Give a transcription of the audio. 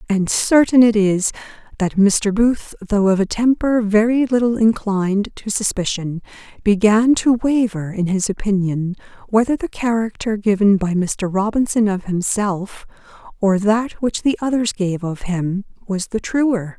And certain it is that Mr. Booth, though of a temper very little inclined to suspicion, began to waver in his opinion whether the character given by Mr. Robinson of himself, or that which the others gave of him, was the truer.